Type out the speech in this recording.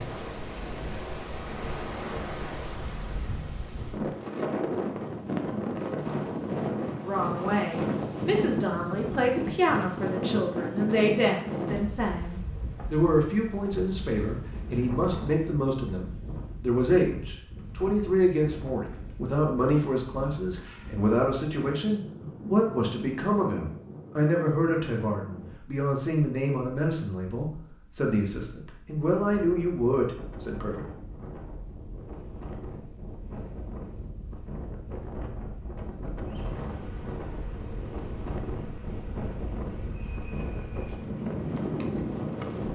Wrong way. Mrs. Donnelly played the piano for the children, and they danced and sang. There were a few points in his favor, and he must make the most of them. There was age 23 against 40, without money for his classes, and without a situation. What was to become of him? "I never heard of Tybarton, beyond seeing the name on a medicine label," said the assistant. "And well I knew you would," said Perfect.